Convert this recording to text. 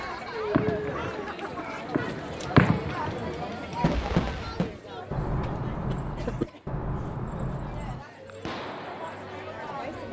(no speech)